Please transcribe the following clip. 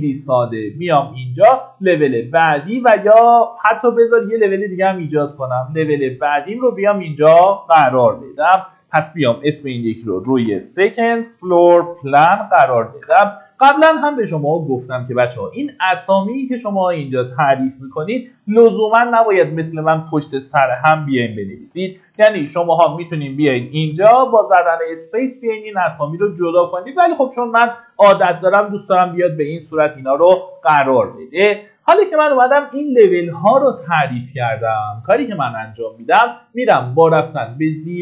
ساده. میام اینجا لول بعدی و یا حتی بذار یه لول دیگه هم ایجاد کنم. لول بعدیم رو بیام اینجا قرار بدم. پس بیام اسم این یکی رو روی second floor plan قرار بدم. قبلا هم به شما گفتم که بچه‌ها این اسامی که شما اینجا تعریف میکنید لزوما نباید مثل من پشت سر هم بیاین بنویسید. یعنی شماها میتونین بیاین اینجا با زدن اسپیس بیاین این اسامی رو جدا کنید، ولی خب چون من عادت دارم دوست دارم بیاد به این صورت اینا رو قرار بده. حالا که من اومدم این لول ها رو تعریف کردم، کاری که من انجام میدم میرم با رفتن به زیر